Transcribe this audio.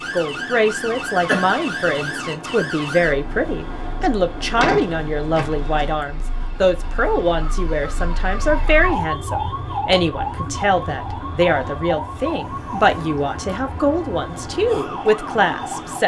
Gold bracelets like mine, for instance, would be very pretty and look charming on your lovely white arms. Those pearl ones you wear sometimes are very handsome. Anyone could tell that they are the real thing. But you ought to have gold ones too, with clasps